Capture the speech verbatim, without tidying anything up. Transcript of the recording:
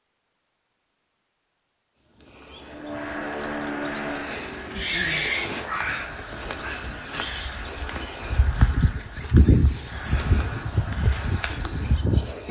(no speech)